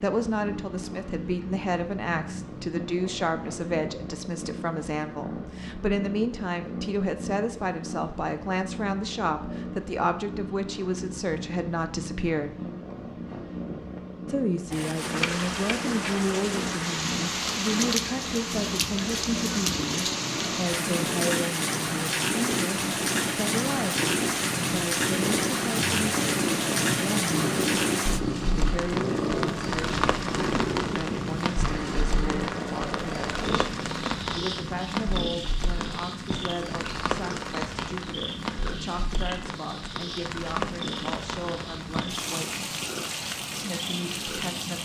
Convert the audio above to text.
That was not until the smith had beaten the head of an axe to the due sharpness of edge and dismissed it from his anvil. But in the meantime, Tito had satisfied himself by a glance round the shop that the object of which he was in search had not disappeared. So you see, I was welcome to you over to me. You need to cut this like a transition to beauty. I say higher than it was the fashion of old, when an ox was led up to sacrifice to Jupiter, to chalk the dark spots and give the offering a small show of unblemished whiteness.